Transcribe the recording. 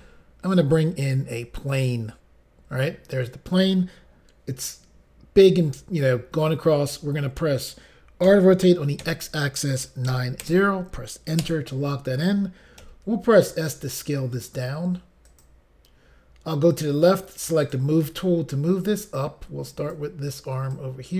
I'm going to bring in a plane. All right, there's the plane. It's big and, going across. We're going to press R to rotate on the X-axis 90. Press Enter to lock that in. We'll press S to scale this down. I'll go to the left, select the Move tool to move this up. We'll start with this arm over here.